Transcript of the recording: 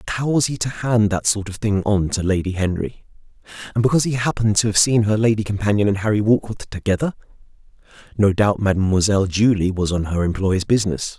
How was he to hand that sort of thing on to Lady Henry? And because he happened to have seen her lady companion and Harry Warkworth together? No doubt Mademoiselle Julie was on her employer's business.